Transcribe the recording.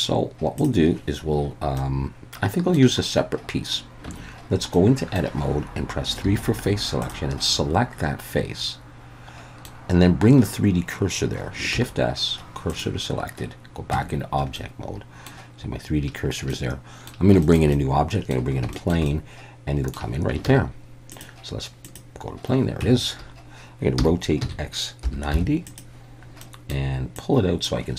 So what we'll do is we'll, I think I'll use a separate piece. Let's go into edit mode and press 3 for face selection and select that face. And then bring the 3D cursor there. Shift S, cursor to selected. Go back into object mode. So my 3D cursor is there. I'm going to bring in a new object. I'm going to bring in a plane, and it'll come in right there. So let's go to plane. There it is. I'm going to rotate X 90 and pull it out so I can